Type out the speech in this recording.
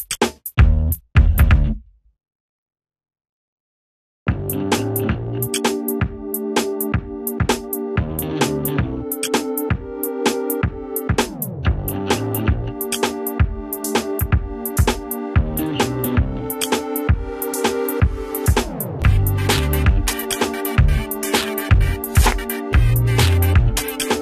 (no speech)